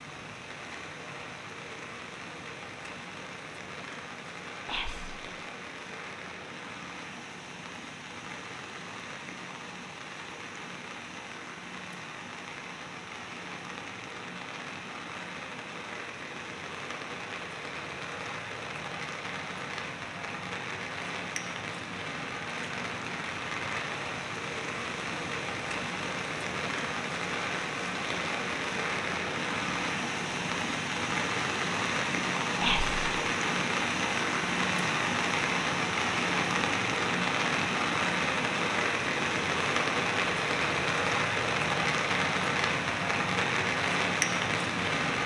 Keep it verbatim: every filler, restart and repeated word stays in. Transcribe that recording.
(no speech)